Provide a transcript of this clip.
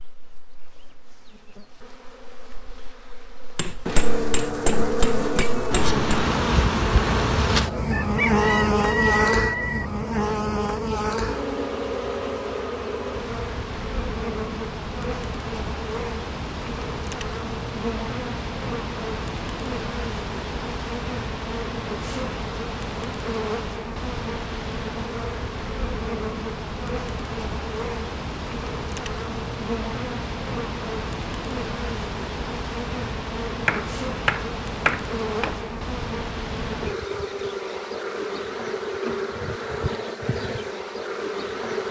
(no speech)